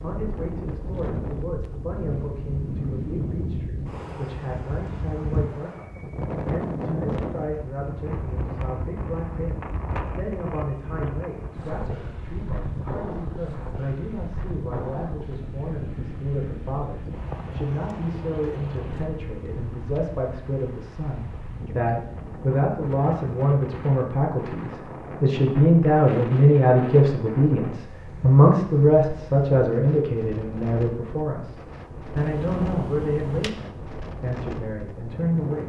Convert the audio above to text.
On his way to explore in the woods, the bunny uncle came to a big beech tree, which had 9 shiny white branches. And to his surprise, the rabbit gentleman saw a big black bear standing up on his hind leg, scratching at the tree bark as hard as he could. But I do not see why the lad which was born of the spirit of the fathers should not be so interpenetrated and possessed by the spirit of the son, that, without the loss of one of its former faculties, it should be endowed with many added gifts of obedience, amongst the rest such as are indicated in the narrative before us. And I don't know where they have laid them, answered Mary, and turning away,